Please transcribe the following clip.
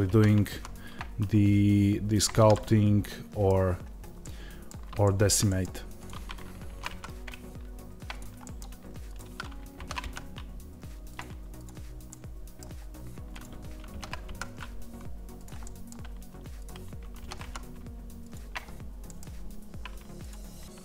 doing the sculpting or decimate.